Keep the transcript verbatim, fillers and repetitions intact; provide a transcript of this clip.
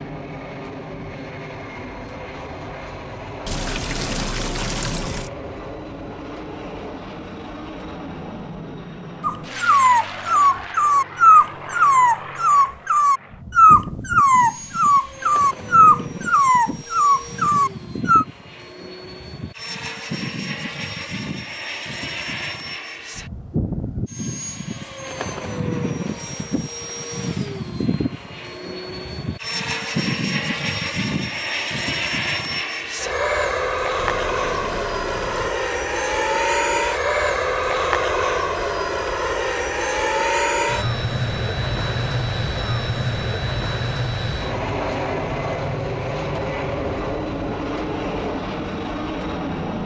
(no speech)